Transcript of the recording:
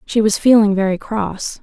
She was feeling very cross.